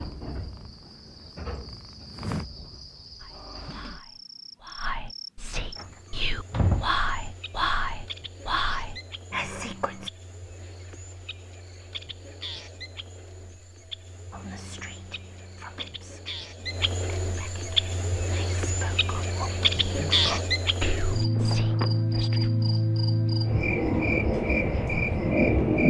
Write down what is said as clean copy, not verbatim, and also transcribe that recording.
(no speech)